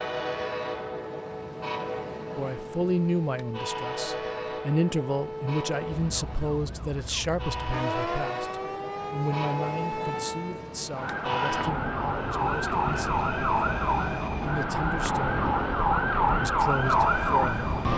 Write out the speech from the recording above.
for I fully knew my own distress, an interval in which I even supposed that its sharpest pangs were past, and when my mind could soothe itself by resting upon its most innocent grief, and the tender story was closed forever.